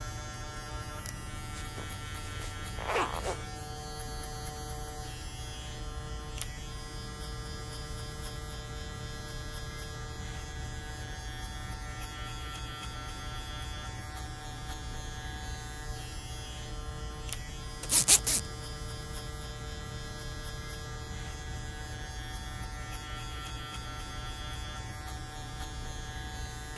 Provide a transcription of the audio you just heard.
(no speech)